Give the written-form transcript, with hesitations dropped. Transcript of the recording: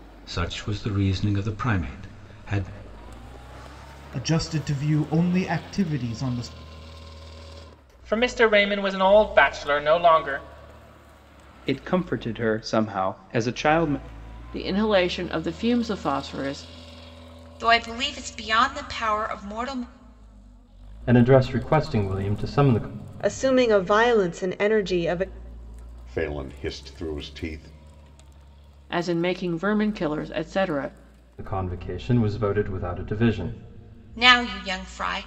such was the reasoning of the primate, had adjusted to view only activities on the... For Mr. Raymond was an old bachelor no longer. It comforted her, somehow, as a child... The inhalation of the fumes of phosphorus... Though I believe it's beyond the power of mortal... An address requesting William to summon the... Assuming a violence and energy of a... Phelan hissed through his teeth. As in making vermin killers, etc. The convocation was voted without a division. Now, you young fry,